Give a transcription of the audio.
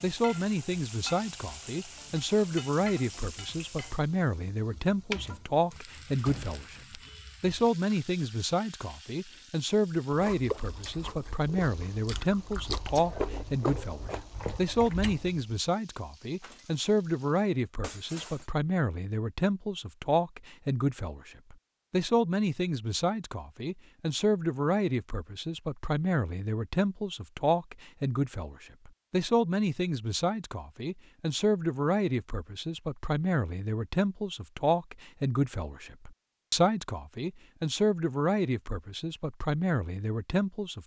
They sold many things besides coffee and served a variety of purposes, but primarily they were temples of talk and good fellowship. They sold many things besides coffee and served a variety of purposes, but primarily they were temples of talk and good fellowship. They sold many things besides coffee and served a variety of purposes, but primarily they were temples of talk and good fellowship. They sold many things besides coffee and served a variety of purposes, but primarily they were temples of talk and good fellowship. They sold many things besides coffee and served a variety of purposes, but primarily they were temples of talk and good fellowship. Besides coffee and served a variety of purposes, but primarily they were temples of